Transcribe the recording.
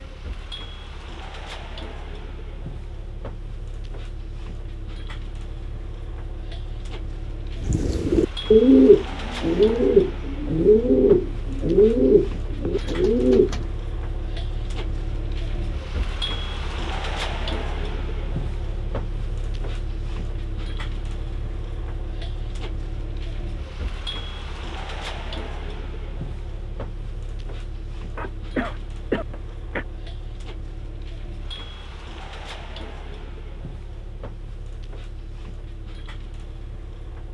(no speech)